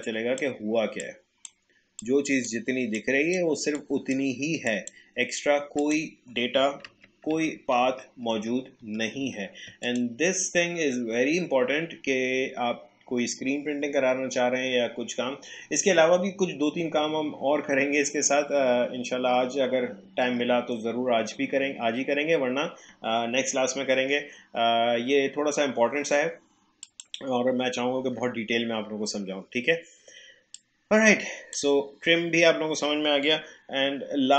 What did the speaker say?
चलेगा कि हुआ क्या है। जो चीज़ जितनी दिख रही है वो सिर्फ उतनी ही है, एक्स्ट्रा कोई डेटा, कोई पाथ मौजूद नहीं है। And this thing is very important कि आप कोई स्क्रीन प्रिंटिंग कराना चाह रहे हैं या कुछ काम, इसके अलावा भी कुछ 2-3 काम हम और करेंगे इसके साथ इंशाल्लाह। आज अगर टाइम मिला तो ज़रूर आज ही करेंगे, वरना नेक्स्ट क्लास में करेंगे। ये थोड़ा सा इम्पोर्टेंट सा है और मैं चाहूँगा कि बहुत डिटेल में आप लोगों को समझाऊँ, ठीक है। ऑलराइट, सो ट्रिम भी आप लोगों को समझ में आ गया। एंड